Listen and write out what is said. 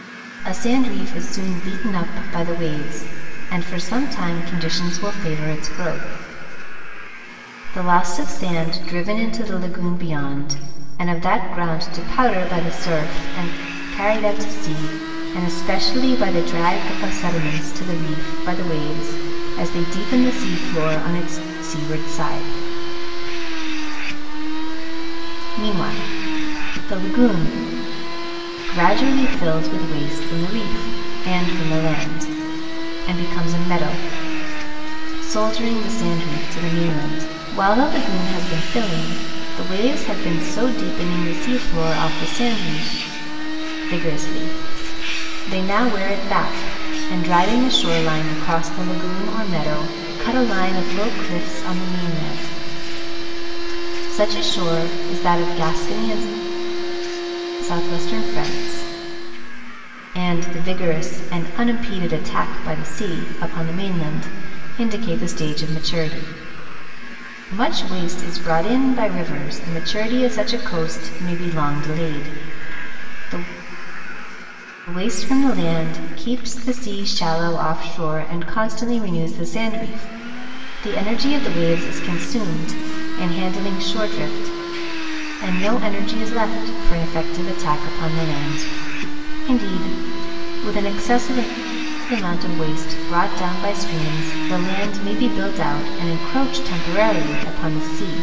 A sand reef is soon beaten up by the waves, and for some time conditions will favor its growth. The loss of sand driven into the lagoon beyond, and of that ground to powder by the surf and carried out to sea, and especially by the drag of sediments to the reef by the waves as they deepen the sea floor on its seaward side. Meanwhile, the lagoon gradually fills with waste from the reef and from the land, and becomes a meadow, soldiering the sand reef to the mainland. While the lagoon has been filling, the waves have been so deepening the seafloor off the sand reef vigorously. They now wear it back, and driving the shoreline across the lagoon or meadow, cut a line of low cliffs on the mainland. Such a shore is that of Gascony and southwestern France, and the vigorous and unimpeded attack by the sea upon the mainland indicate the stage of maturity. Much waste is brought in by rivers. The maturity of such a coast may be long delayed. The waste from the land keeps the sea shallow offshore and constantly renews the sand reef. The energy of the waves is consumed in handling shore drift, and no energy is left for an effective attack upon the land. Indeed, with an excessive amount of waste brought down by streams, the land may be built out and encroach temporarily upon the sea.